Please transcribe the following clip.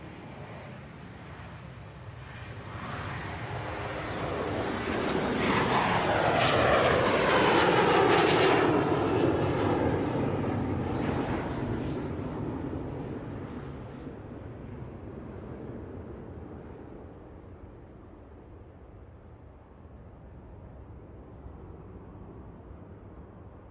(no speech)